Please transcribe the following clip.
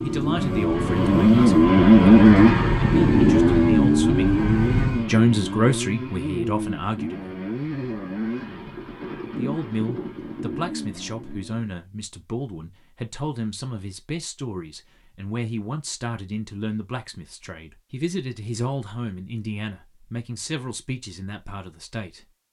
He delighted the old friend to make us and being interested in the old swimming hole, Jones's grocery, where he had often argued about, the old mill, the blacksmith shop whose owner, Mr. Baldwin, had told him some of his best stories, and where he once started in to learn the blacksmith's trade. He visited his old home in Indiana, making several speeches in that part of the state.